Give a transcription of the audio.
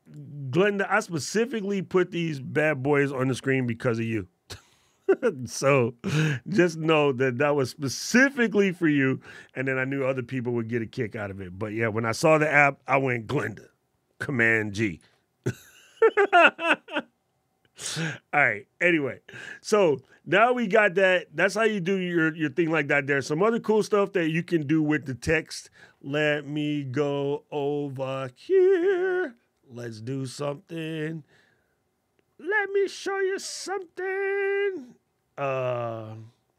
Glenda, I specifically put these bad boys on the screen because of you. So just know that was specifically for you. And then I knew other people would get a kick out of it. But yeah, when I saw the app, I went Glenda, Command G. All right. Anyway, so now we got that. That's how you do your thing like that. There's some other cool stuff that you can do with the text. Let me go over here. Let's do something. Let me show you something.